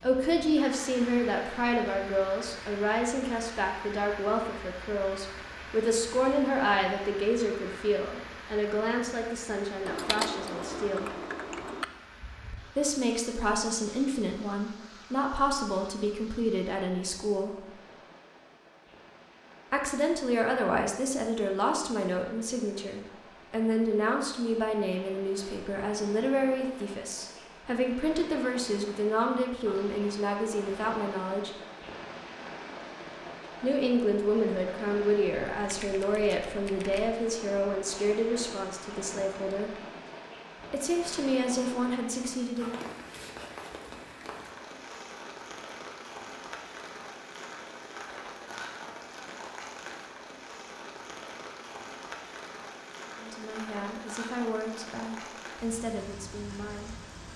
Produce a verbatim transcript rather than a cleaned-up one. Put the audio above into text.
Oh, could ye have seen her, that pride of our girls, arise and cast back the dark wealth of her curls, with a scorn in her eye that the gazer could feel, and a glance like the sunshine that flashes on steel. This makes the process an infinite one, not possible to be completed at any school. Accidentally or otherwise, this editor lost my note and signature, and then denounced me by name in the newspaper as a literary thiefess. Having printed the verses with the nom de plume in his magazine without my knowledge, New England Womanhood crowned Whittier as her laureate from the day of his hero and spirited response to the slaveholder. It seems to me as if one had succeeded in into my hand as if I were its back, instead of its being mine.